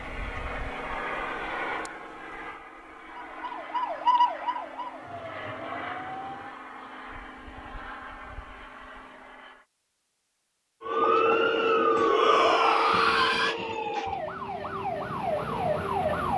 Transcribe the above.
(no speech)